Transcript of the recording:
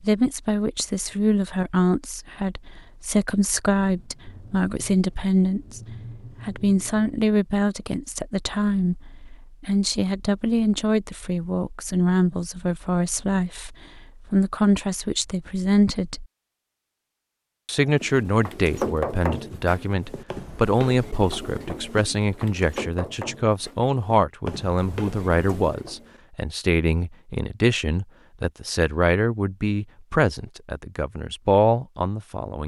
limits by which this rule of her aunt's had circumscribed Margaret's independence had been silently rebelled against at the time, and she had doubly enjoyed the free walks and rambles of her forest life, from the contrast which they presented. Signature nor date were appended to the document, but only a postscript expressing a conjecture that Chichakov's own heart would tell him who the writer was, and stating, in addition, that the said writer would be present at the governor's ball on the following